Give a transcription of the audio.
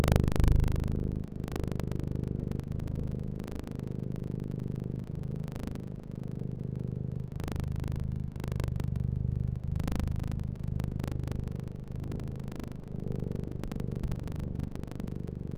(no speech)